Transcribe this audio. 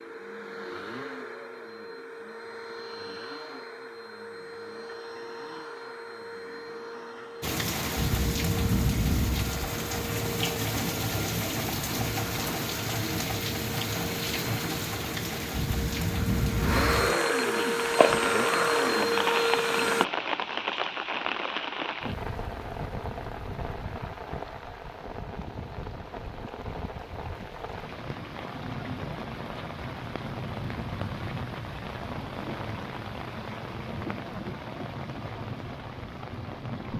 (no speech)